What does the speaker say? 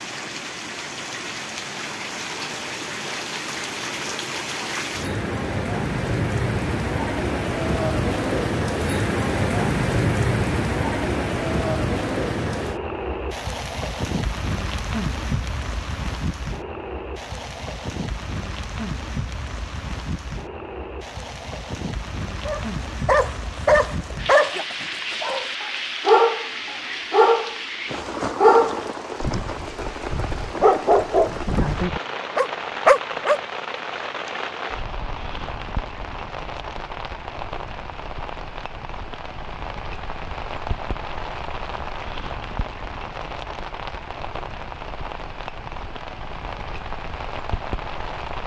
(no speech)